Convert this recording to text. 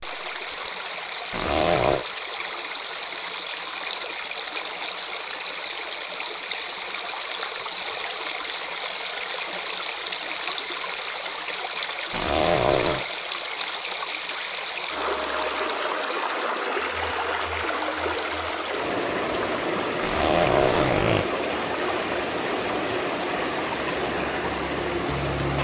(no speech)